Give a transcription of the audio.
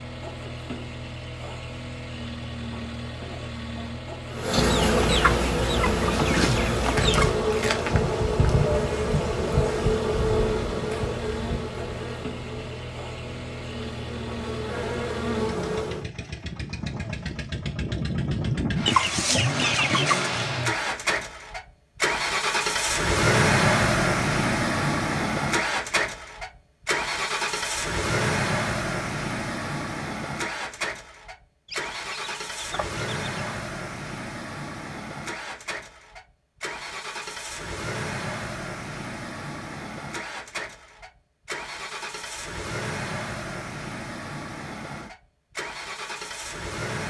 (no speech)